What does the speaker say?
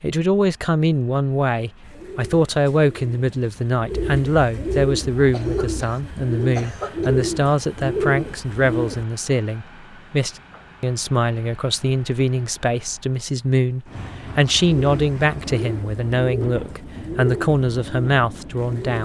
It would always come in one way. I thought I awoke in the middle of the night, and lo, there was the room with the sun and the moon and the stars at their pranks and revels in the ceiling, misty and smiling across the intervening space to Mrs. Moon, and she nodding back to him with a knowing look, and the corners of her mouth drawn down.